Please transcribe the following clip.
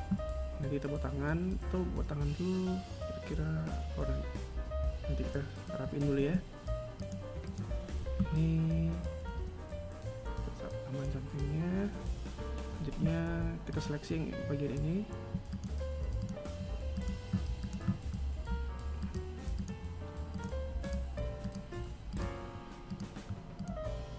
Nanti kita buat tangan dulu kira-kira nanti kita rapiin dulu ya. Ini aman sampingnya, selanjutnya kita seleksi yang bagian ini.